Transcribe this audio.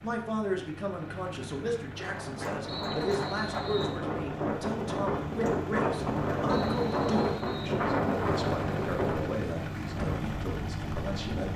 My father has become unconscious, so Mr. Jackson says that his last words were to be, "Tell Tom to quit race. I'm going to do it." It's quite a terrible way that these toys. Unless you let